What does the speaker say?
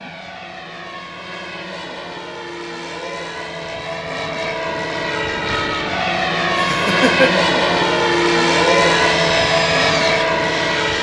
(no speech)